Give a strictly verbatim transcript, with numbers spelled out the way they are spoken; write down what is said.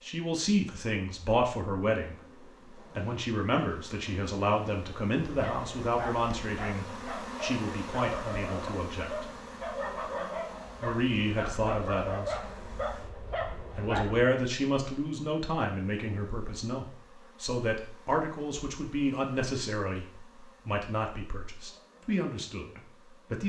She will see the things bought for her wedding, and when she remembers that she has allowed them to come into the house without remonstrating, she will be quite unable to object. Marie had thought of that also, and was aware that she must lose no time in making her purpose known, so that articles which would be unnecessary might not be purchased. We understood that